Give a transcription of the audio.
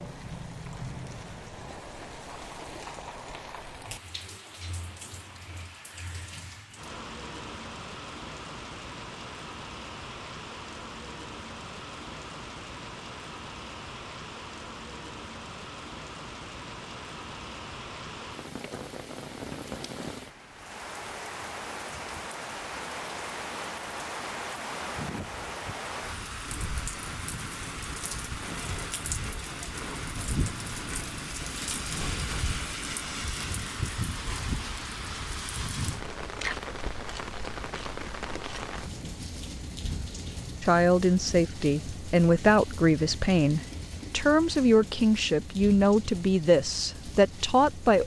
Child in safety, and without grievous pain. Terms of your kingship you know to be this, that taught by